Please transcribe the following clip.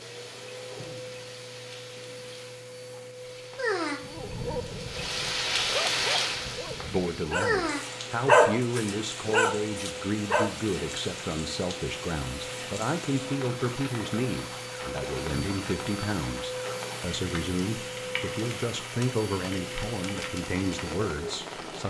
For the last, how few in this cold age of greed do good except on selfish grounds, but I can feel for Peter's need, and I will lend him 50 pounds. Professor resumed, if you'll just think over any poem that contains the words,